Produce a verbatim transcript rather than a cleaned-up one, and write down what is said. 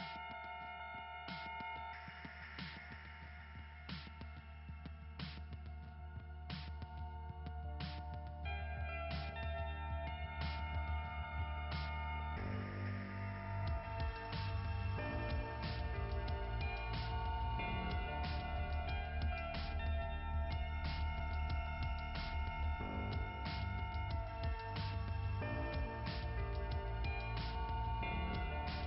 (no speech)